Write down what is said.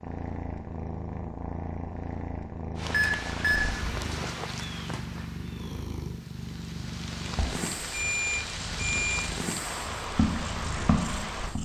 (no speech)